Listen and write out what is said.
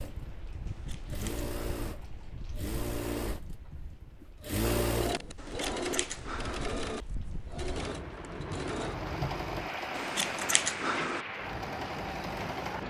(no speech)